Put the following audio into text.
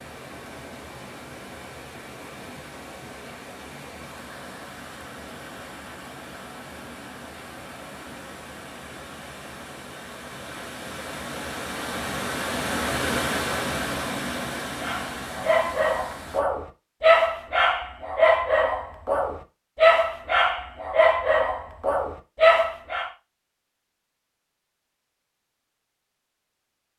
(no speech)